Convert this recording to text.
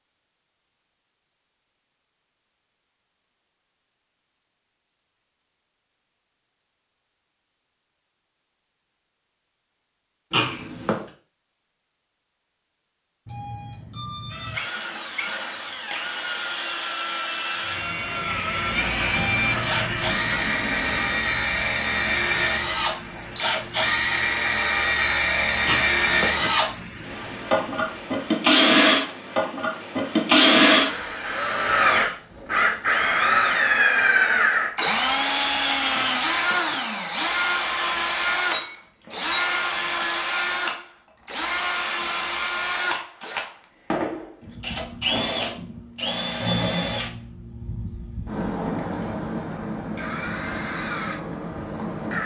(no speech)